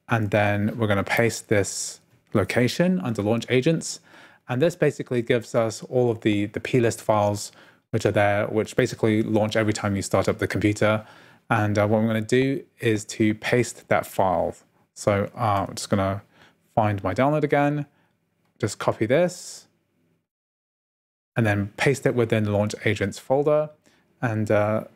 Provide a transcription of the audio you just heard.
And then we're going to paste this location under launch agents. And this basically gives us all of the plist files which are there, which basically launch every time you start up the computer. And what I'm going to do is to paste that file. So I'm just going to find my download again, just copy this, and then paste it within the launch agents folder. And